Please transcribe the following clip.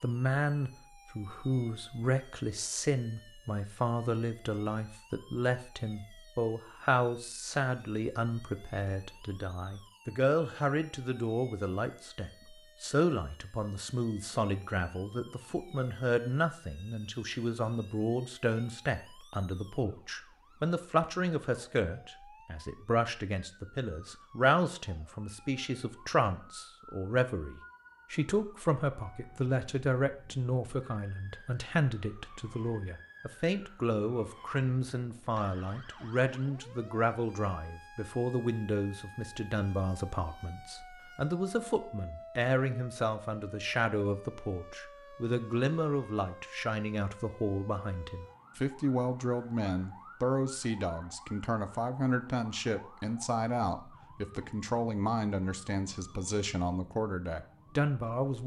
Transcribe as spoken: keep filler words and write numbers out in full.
the man through whose reckless sin my father lived a life that left him, oh, how sadly unprepared to die. The girl hurried to the door with a light step, so light upon the smooth solid gravel that the footman heard nothing until she was on the broad stone step under the porch, when the fluttering of her skirt, as it brushed against the pillars, roused him from a species of trance or reverie. She took from her pocket the letter direct to Norfolk Island and handed it to the lawyer. A faint glow of crimson firelight reddened the gravel drive before the windows of Mister Dunbar's apartments, and there was a footman airing himself under the shadow of the porch, with a glimmer of light shining out of the hall behind him. Fifty well-drilled men, thorough sea dogs, can turn a five hundred ton ship inside out if the controlling mind understands his position on the quarterdeck. Dunbar was